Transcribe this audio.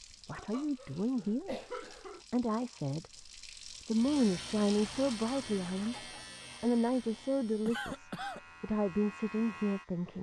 "What are you doing here?" And I said, "The moon is shining so brightly, Alan, and the night is so delicious that I've been sitting here thinking."